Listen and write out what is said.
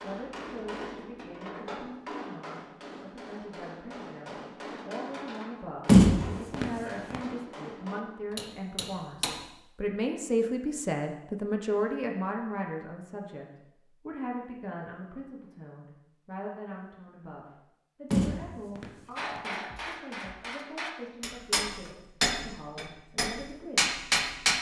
Para pessoas de pequena condição, a capacidade primeira, all the known above, is a matter of some dispute among theorists and performers. But it may safely be said that the majority of modern writers on the subject would have it begun on the principal tone rather than on the tone above. The different rules are the system of being given to hollow and never the grid.